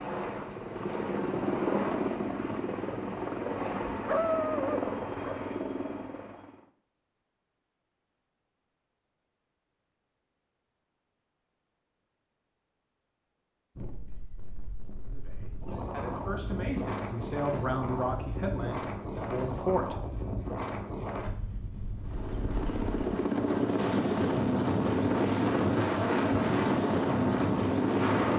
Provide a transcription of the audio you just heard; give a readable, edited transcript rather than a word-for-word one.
Had at first amazed him as he sailed round the rocky headland before the fort.